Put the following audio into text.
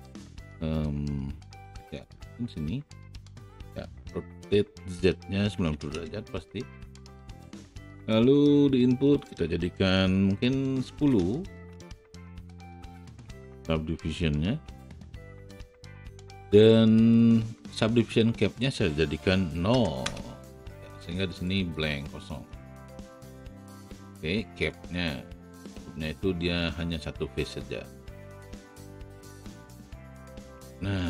ya di sini ya, rotate Z-nya 90 derajat pasti. Lalu di input kita jadikan mungkin 10 subdivisionnya, dan subdivision cap-nya saya jadikan 0 ya, sehingga di sini blank, kosong. Oke, cap-nya itu dia hanya satu face saja. Nah,